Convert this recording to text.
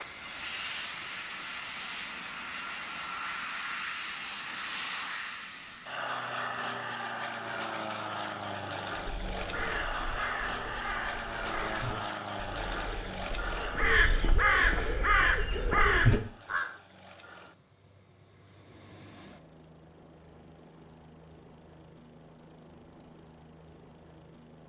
(no speech)